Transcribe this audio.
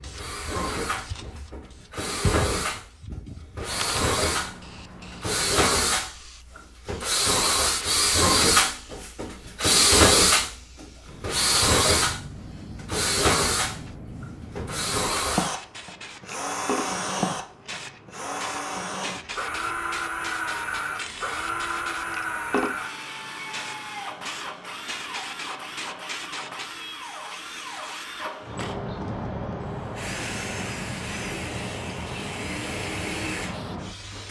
(no speech)